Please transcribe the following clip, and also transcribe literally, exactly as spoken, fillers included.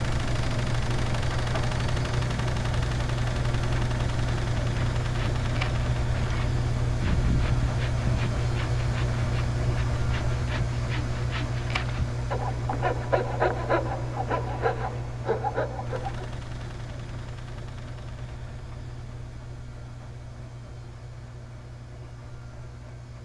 (no speech)